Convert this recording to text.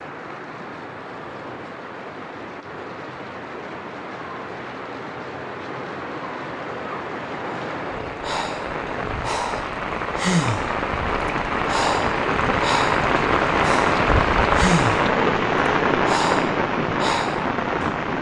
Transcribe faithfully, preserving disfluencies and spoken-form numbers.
(no speech)